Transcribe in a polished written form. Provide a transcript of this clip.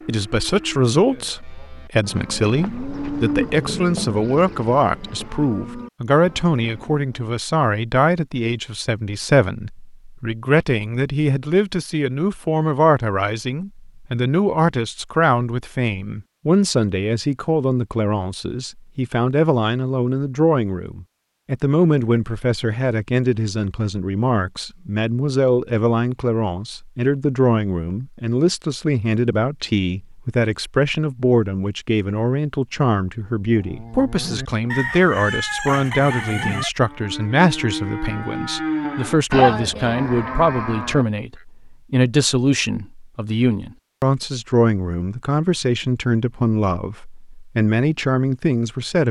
It is by such results, adds McSilly, that the excellence of a work of art is proved. Garattoni, according to Vasari, died at the age of 77, regretting that he had lived to see a new form of art arising, and the new artists crowned with fame. One Sunday, as he called on the Clarences, he found Eveline alone in the drawing-room. At the moment when Professor Haddock ended his unpleasant remarks, Mademoiselle Eveline Clarence entered the drawing-room and listlessly handed about tea with that expression of boredom which gave an oriental charm to her beauty. Porpoises claimed that their artists were undoubtedly the instructors and masters of the penguins. The first war of this kind would probably terminate in a dissolution of the Union. In Clarence's drawing-room, the conversation turned upon love, and many charming things were said